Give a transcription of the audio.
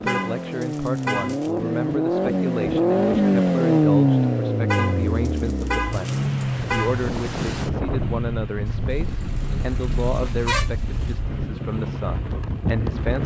third lecture in part 1 will remember the speculation in which Kepler indulged respecting the arrangements of the planets, the order in which they succeeded one another in space, and the law of their respective distances from the sun, and his fanciful